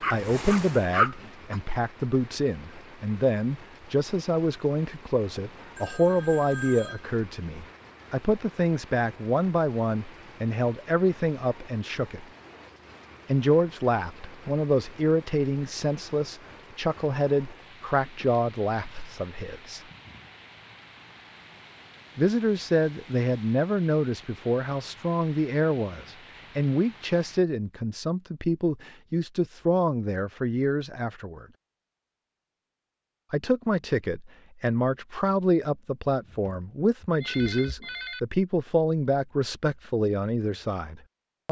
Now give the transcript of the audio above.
I opened the bag and packed the boots in, and then, just as I was going to close it, a horrible idea occurred to me. I put the things back one by one and held everything up and shook it. And George laughed, one of those irritating, senseless, chuckle-headed, crack-jawed laughs of his. Visitors said they had never noticed before how strong the air was, and weak-chested and consumptive people used to throng there for years afterward. I took my ticket and marched proudly up the platform with my cheeses, the people falling back respectfully on either side.